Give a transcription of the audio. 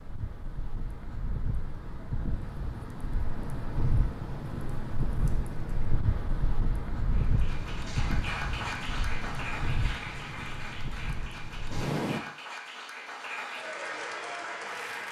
(no speech)